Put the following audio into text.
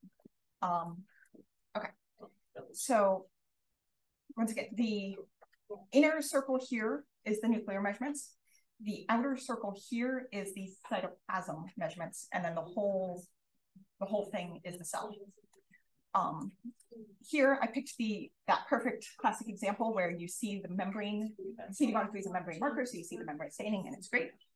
Okay, so once again, the inner circle here is the nuclear measurements. The outer circle here is the cytoplasm measurements, and then the whole thing is the cell. Here I picked that perfect classic example where you see the membrane, CD103 is a membrane marker, so you see the membrane staining, and it's great.